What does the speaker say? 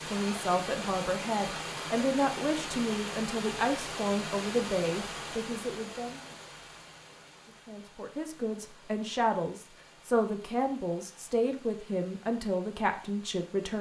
himself at Harbor Head and did not wish to leave until the ice formed over the bay, because it would then transport his goods and chattels, so the Campbells stayed with him until the captain should return.